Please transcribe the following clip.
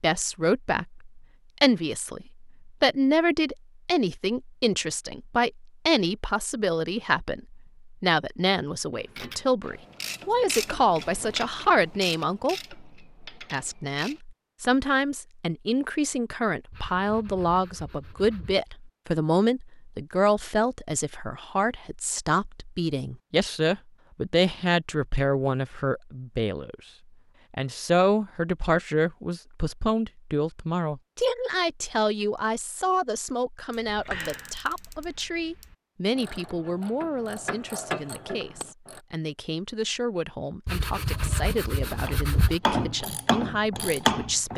Bess wrote back, enviously, that never did anything interesting by any possibility happen, now that Nan was away from Tilbury. "Why is it called by such a horrid name, Uncle?" asked Nan. Sometimes an increasing current piled the logs up a good bit. For the moment, the girl felt as if her heart had stopped beating. "Yes, sir, but they had to repair one of her balers, and so her departure was postponed till tomorrow." "Didn't I tell you I saw the smoke coming out of the top of a tree?" Many people were more or less interested in the case, and they came to the Sherwood home and talked excitedly about it in the big kitchen, high bridge which spanned